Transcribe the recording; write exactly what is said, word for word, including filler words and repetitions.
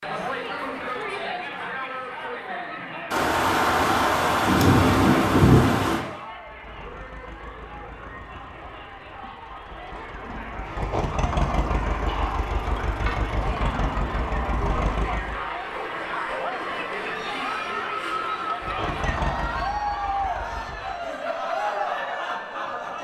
(no speech)